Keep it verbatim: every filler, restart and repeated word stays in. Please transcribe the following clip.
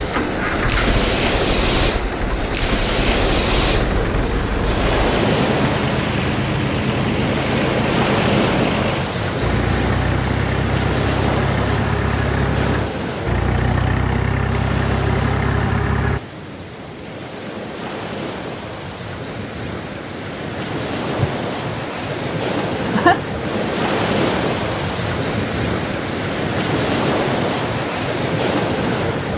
(no speech)